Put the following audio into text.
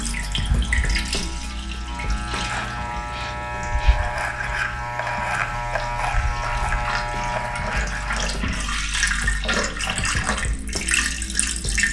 (no speech)